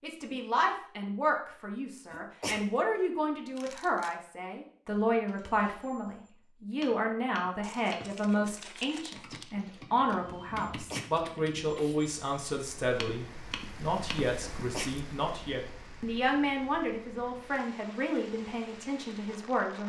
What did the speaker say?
It's to be life and work for you, sir. And what are you going to do with her, I say? The lawyer replied formally, You are now the head of a most ancient and honorable house. But Rachel always answered steadily, Not yet, Christie, not yet. The young man wondered if his old friend had really been paying attention to his words or